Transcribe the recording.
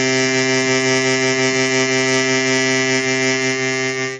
(no speech)